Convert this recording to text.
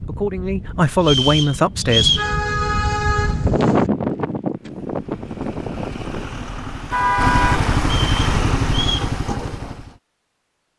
Accordingly, I followed Weymouth upstairs.